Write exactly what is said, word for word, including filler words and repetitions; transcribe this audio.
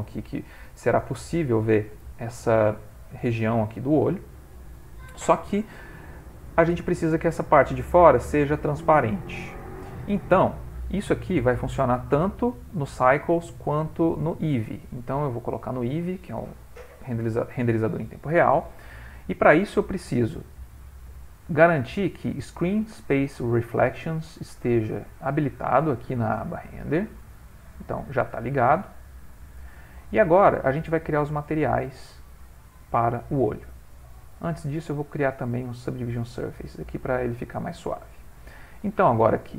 aqui que será possível ver essa região aqui do olho, só que a gente precisa que essa parte de fora seja transparente. Então, isso aqui vai funcionar tanto no Cycles quanto no Eevee. Então eu vou colocar no Eevee, que é um renderizador em tempo real, e para isso eu preciso garantir que Screen Space Reflections esteja habilitado aqui na aba Render. Então já está ligado. E agora a gente vai criar os materiais para o olho. Antes disso eu vou criar também um Subdivision Surface aqui para ele ficar mais suave. Então agora aqui